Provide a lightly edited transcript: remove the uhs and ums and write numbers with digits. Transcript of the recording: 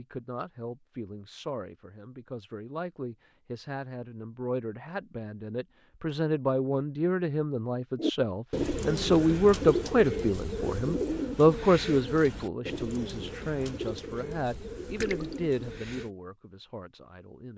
He could not help feeling sorry for him, because very likely his hat had an embroidered hatband in it, presented by one dearer to him than life itself, and so we worked up quite a feeling for him, though of course he was very foolish to lose his train just for a hat, even if it did have the needlework of his heart's idol in it.